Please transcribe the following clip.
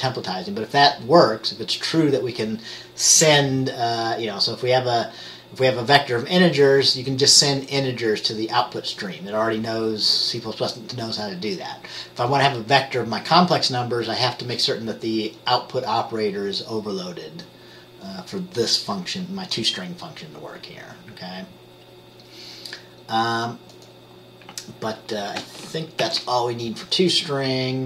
templatizing. But if that works, if it's true that we can send, so if we have a vector of integers, you can just send integers to the output stream. It already knows, C++ knows how to do that. If I want to have a vector of my complex numbers, I have to make certain that the output operator is overloaded for this function, my toString function, to work here. Okay. But I think that's all we need for toString.